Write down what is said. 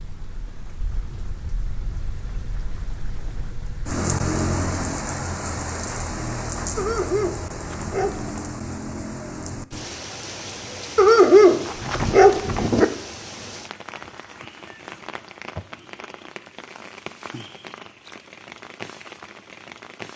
(no speech)